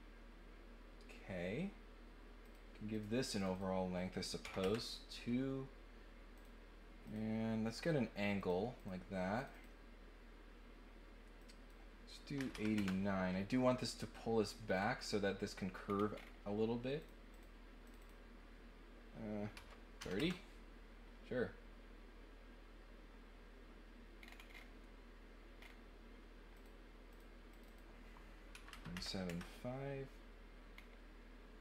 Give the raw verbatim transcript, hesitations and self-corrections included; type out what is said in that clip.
Okay. Can give this an overall length, I suppose. Two. And let's get an angle like that. Let's do eighty-nine. I do want this to pull us back so that this can curve a little bit. Uh, thirty? Sure. one seventy-five.